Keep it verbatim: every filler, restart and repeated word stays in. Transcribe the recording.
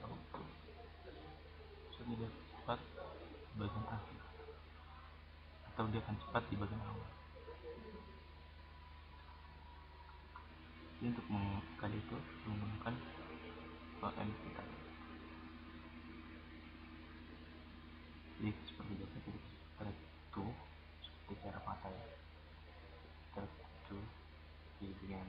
Oke, sudah dia cepat di bagian akhir atau dia akan cepat di bagian awal. Jadi untuk mengkali itu menggunakan M kita. Jadi seperti biasa kita tarik tuh seperti cara patah ya, tarik tuh di bagian